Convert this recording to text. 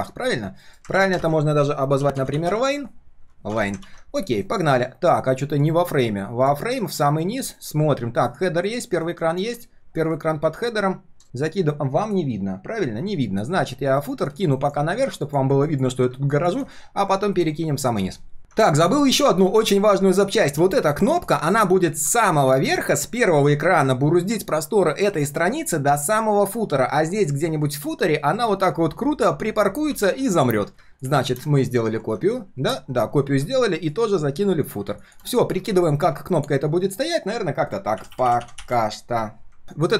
Правильно? Правильно это можно даже обозвать, например, line. Line. Окей, погнали. Так, а что-то не во фрейме. Во фрейм в самый низ. Смотрим. Так, хедер есть, первый экран есть. Первый экран под хедером. Закидываем. Вам не видно. Правильно? Не видно. Значит, я футер кину пока наверх, чтобы вам было видно, что я тут гаражу. А потом перекинем в самый низ. Так, забыл еще одну очень важную запчасть. Вот эта кнопка, она будет с самого верха, с первого экрана, буруздить просторы этой страницы до самого футера. А здесь где-нибудь в футере она вот так вот круто припаркуется и замрет. Значит, мы сделали копию, да, копию сделали и тоже закинули в футер. Все, прикидываем, как кнопка это будет стоять, наверное, как-то так, пока что. Вот эта